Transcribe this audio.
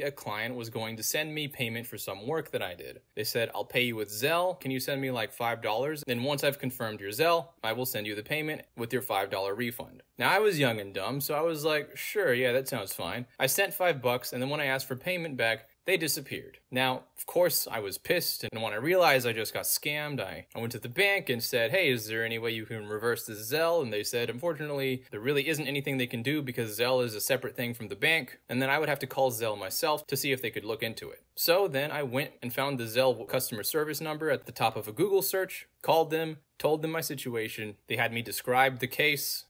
a client was going to send me payment for some work that I did. They said, I'll pay you with Zelle. Can you send me like $5? Then once I've confirmed your Zelle, I will send you the payment with your $5 refund. Now I was young and dumb, so I was like, sure, yeah, that sounds fine. I sent $5, and then when I asked for payment back, they disappeared. Now, of course, I was pissed, and when I realized I just got scammed, I went to the bank and said, hey, is there any way you can reverse this Zelle? And they said, unfortunately, there really isn't anything they can do because Zelle is a separate thing from the bank, and then I would have to call Zelle myself to see if they could look into it. So then I went and found the Zelle customer service number at the top of a Google search, called them, told them my situation. They had me describe the case,